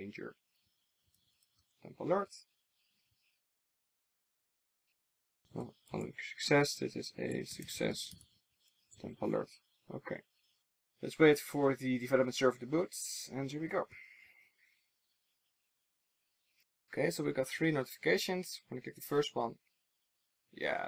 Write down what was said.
Danger. Temple Alert. Oh, success. This is a success. Temple Alert. Okay. Let's wait for the development server to boot, and here we go. Okay, so we got 3 notifications. I'm gonna click the first one. Yeah,